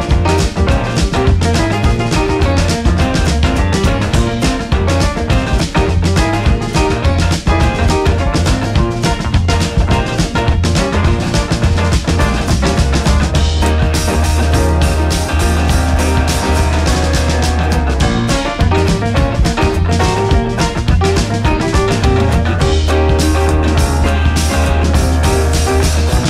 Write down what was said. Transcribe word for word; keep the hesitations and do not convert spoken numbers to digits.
(no speech)